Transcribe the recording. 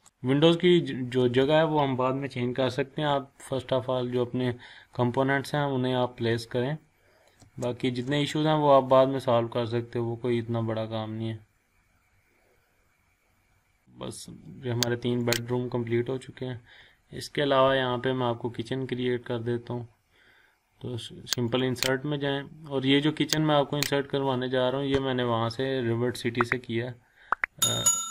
Windows की जो जगह है वो हम बाद में चेंज कर सकते हैं। आप फर्स्ट ऑफ ऑल जो अपने कंपोनेंट्स हैं उन्हें आप प्लेस करें, बाकी जितने इश्यूज हैं वो आप बाद में सॉल्व कर सकते हो, वो कोई इतना बड़ा काम नहीं है। बस जो हमारे 3 बेडरूम कंप्लीट हो चुके हैं। इसके अलावा यहाँ पे मैं आपको किचन क्रिएट कर देता हूँ। तो सिंपल इंसर्ट में जाएं, और ये जो किचन मैं आपको इंसर्ट करवाने जा रहा हूँ ये मैंने वहाँ से रिवर्ट सिटी से किया।